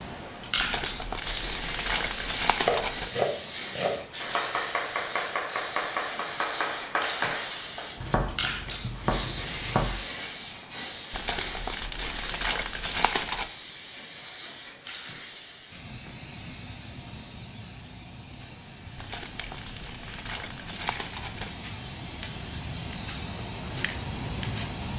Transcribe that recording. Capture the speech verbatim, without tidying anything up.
(no speech)